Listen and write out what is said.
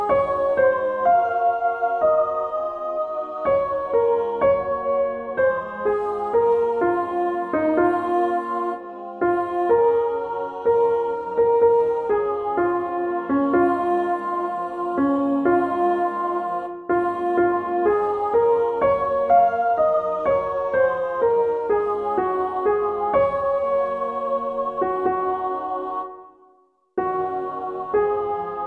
(no speech)